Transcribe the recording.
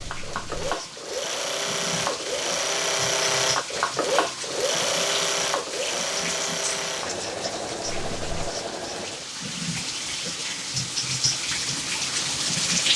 (no speech)